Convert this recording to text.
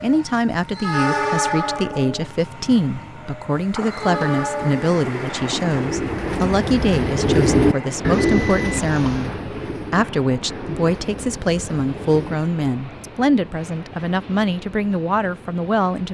anytime after the youth has reached the age of 15, according to the cleverness and ability which he shows. A lucky day is chosen for this most important ceremony, after which the boy takes his place among full-grown men. Splendid present of enough money to bring the water from the well into